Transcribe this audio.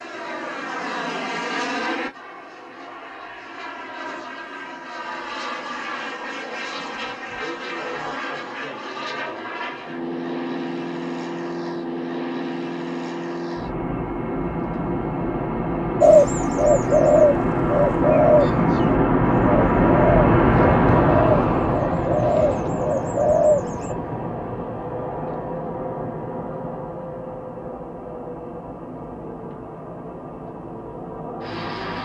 (no speech)